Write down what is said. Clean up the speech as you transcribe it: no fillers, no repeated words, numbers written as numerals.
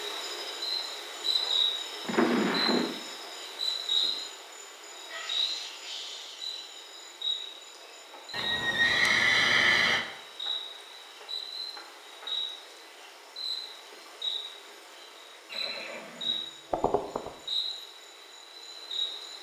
(no speech)